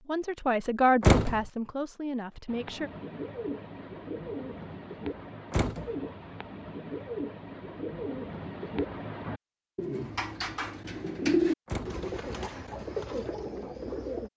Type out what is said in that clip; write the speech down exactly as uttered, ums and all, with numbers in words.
Once or twice a guard rode past them closely enough to make sure